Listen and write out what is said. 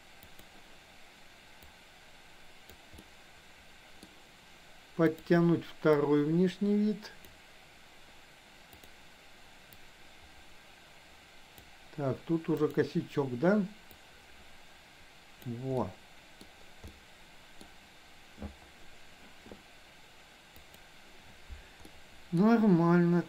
Подтянуть второй внешний вид. Так, тут уже косячок, да? Вот. Нормально